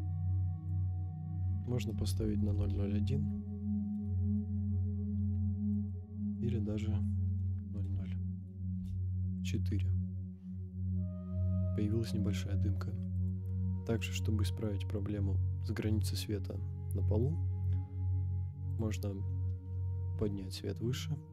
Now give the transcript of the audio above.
Можно поставить на 001 или даже 004. Появилась небольшая дымка. Также, чтобы исправить проблему с границей света на полу, можно поднять свет выше